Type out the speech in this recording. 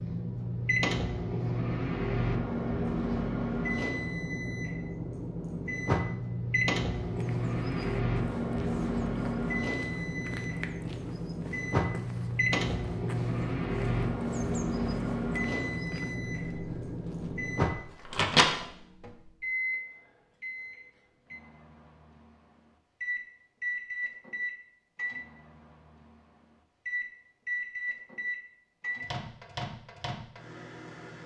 (no speech)